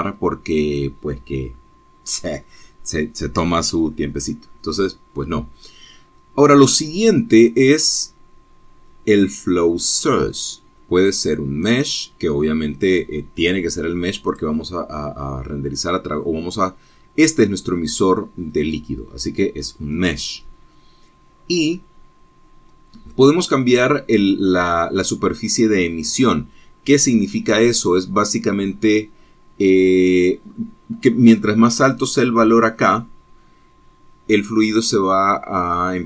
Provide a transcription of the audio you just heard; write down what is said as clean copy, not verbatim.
porque pues que se toma su tiempecito. Entonces, pues no. Ahora, lo siguiente es el flow source. Puede ser un mesh, que obviamente tiene que ser el mesh porque vamos a renderizar este es nuestro emisor de líquido, así que es un mesh. Y podemos cambiar la superficie de emisión. ¿Qué significa eso? Es básicamente que mientras más alto sea el valor acá, el fluido se va a